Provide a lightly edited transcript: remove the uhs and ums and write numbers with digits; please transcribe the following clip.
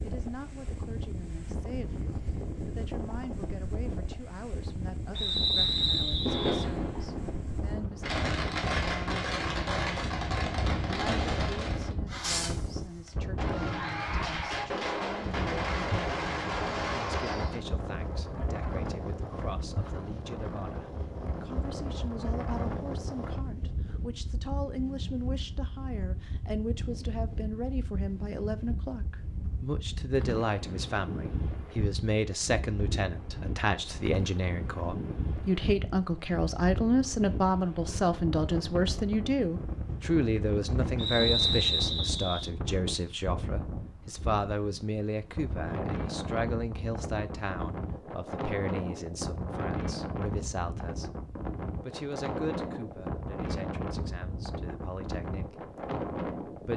It is not what the clergywomen say of you, but that your mind will get away for 2 hours from that other reptile and his concerns. Then Mr. and his church giving official thanks and decorated with the cross of the Legion of Honor. The conversation was all about a horse and cart, which the tall Englishman wished to hire, and which was to have been ready for him by 11 o'clock. Much to the delight of his family, he was made a second lieutenant attached to the engineering corps. You'd hate Uncle Carol's idleness and abominable self-indulgence worse than you do. Truly, there was nothing very auspicious in the start of Joseph Joffre. His father was merely a cooper in the straggling hillside town of the Pyrenees in southern France, Rivesaltas. But he was a good cooper in his entrance exams to the Polytechnic. But